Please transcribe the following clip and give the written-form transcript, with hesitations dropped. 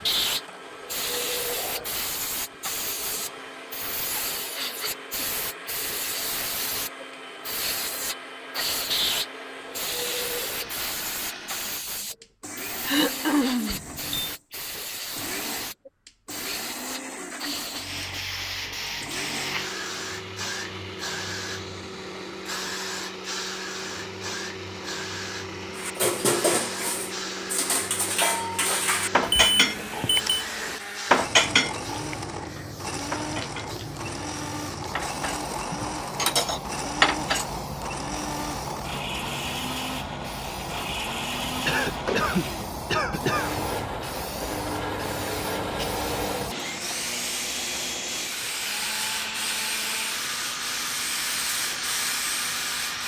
(no speech)